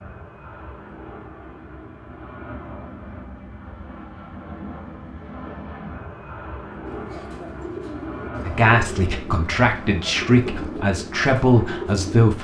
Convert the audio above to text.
A ghastly, contracted shriek, as treble as though